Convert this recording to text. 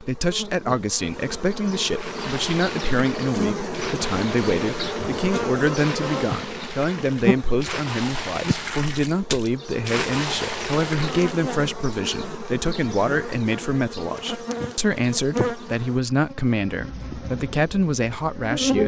They touched at Augustine, expecting the ship, but she not appearing in a week, the time they waited, the king ordered them to be gone, telling them they imposed on him with lies, for he did not believe they had any ship. However, he gave them fresh provision. They took in water and made for Methelage. Sir answered that he was not commander, that the captain was a hot rash youth,